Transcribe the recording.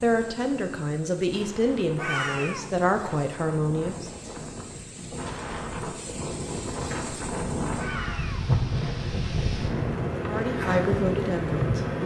There are tender kinds of the East Indian families that are quite harmonious. Hardy hybrid rhododendrons